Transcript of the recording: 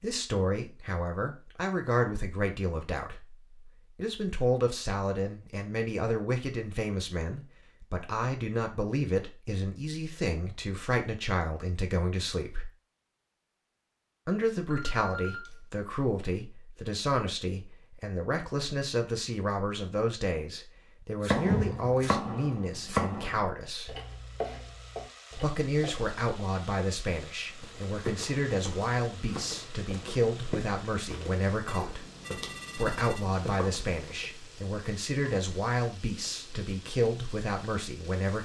This story, however, I regard with a great deal of doubt. It has been told of Saladin and many other wicked and famous men, but I do not believe it is an easy thing to frighten a child into going to sleep. Under the brutality, the cruelty, the dishonesty, and the recklessness of the sea robbers of those days, there was nearly always meanness and cowardice. Buccaneers were outlawed by the Spanish, and were considered as wild beasts to be killed without mercy whenever caught. Were outlawed by the Spanish, and were considered as wild beasts to be killed without mercy whenever